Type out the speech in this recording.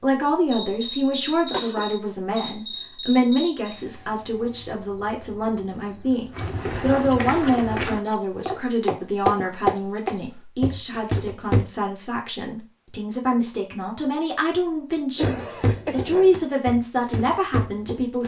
Like all the others, he was sure that the rider was a man, and made many guesses as to which of the lights of London it might be. But although one man after another was credited with the honour of having written it, each had to decline with satisfaction. "'Tings, if I mistake not, are many idle inventions, the stories of events that never happened to people